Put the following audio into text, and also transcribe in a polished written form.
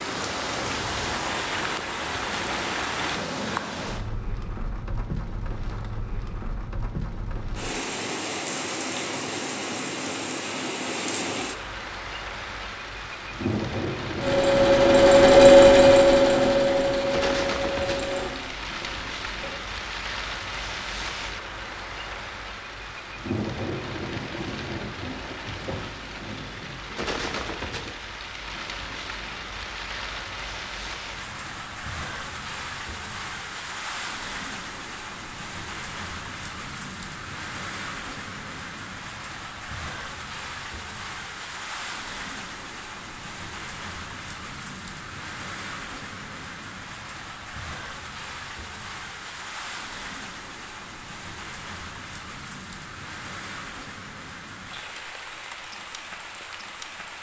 (no speech)